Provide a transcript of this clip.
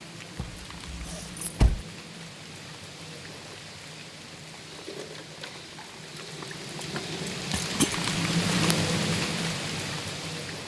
(no speech)